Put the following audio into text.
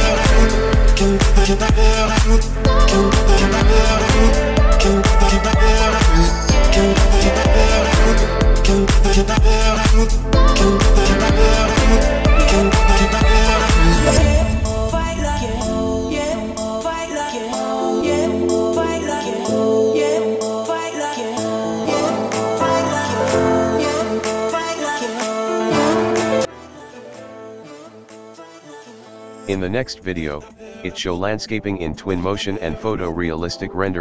In the next video, it show landscaping in twin motion and photorealistic render.